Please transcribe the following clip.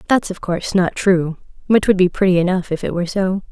That's of course not true, which would be pretty enough if it were so.